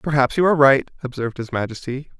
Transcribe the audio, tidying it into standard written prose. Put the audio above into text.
"Perhaps you are right," observed His Majesty,